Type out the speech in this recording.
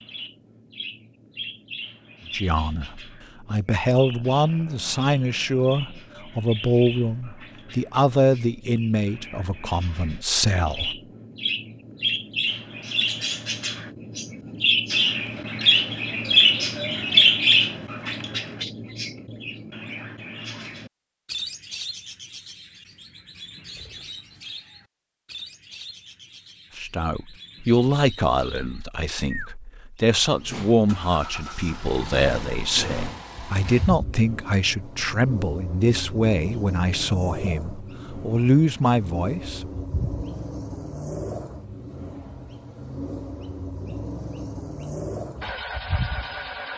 Gianna. I beheld one the cynosure of a ballroom, the other the inmate of a convent cell. Stout. You'll like Ireland, I think. They're such warm-hearted people there, they say. I did not think I should tremble in this way when I saw him, or lose my voice.